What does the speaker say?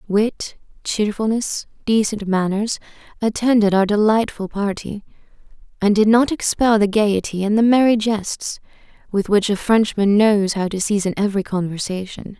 Wit, cheerfulness, decent manners attended our delightful party, and did not expel the gaiety and the merry jests with which a Frenchman knows how to season every conversation.